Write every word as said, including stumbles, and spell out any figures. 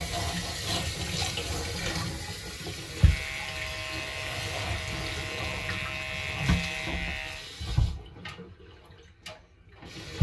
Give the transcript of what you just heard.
(no speech)